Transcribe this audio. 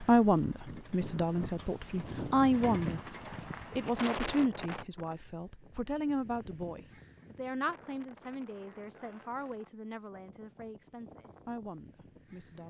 I wonder, Mr. Darling said thoughtfully. I wonder. It was an opportunity, his wife felt, for telling him about the boy. If they are not claimed in 7 days, they are sent far away to the Neverland to defray expenses. I wonder, Mr. Darling.